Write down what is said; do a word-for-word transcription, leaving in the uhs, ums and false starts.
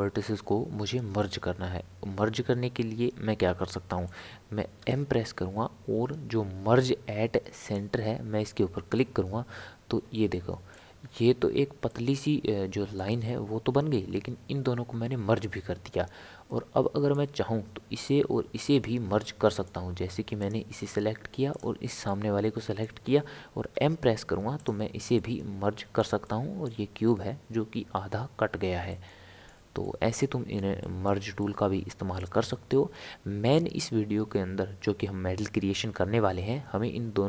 Vertices को मुझे मर्ज करना है। मर्ज करने के लिए मैं क्या कर सकता हूँ, मैं एम प्रेस करूँगा और जो मर्ज एट सेंटर है मैं इसके ऊपर क्लिक करूँगा तो ये देखो, ये तो एक पतली सी जो लाइन है वो तो बन गई, लेकिन इन दोनों को मैंने मर्ज भी कर दिया। और अब अगर मैं चाहूँ तो इसे और इसे भी मर्ज कर सकता हूँ। जैसे कि मैंने इसे सेलेक्ट किया और इस सामने वाले को सेलेक्ट किया और एम प्रेस करूँगा तो मैं इसे भी मर्ज कर सकता हूँ। और ये क्यूब है जो कि आधा कट गया है। तो ऐसे तुम इन्हें मर्ज टूल का भी इस्तेमाल कर सकते हो। मेन इस वीडियो के अंदर जो कि हम मॉडल क्रिएशन करने वाले हैं, हमें इन दोनों